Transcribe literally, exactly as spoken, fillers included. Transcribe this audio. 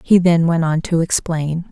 He then went on to explain,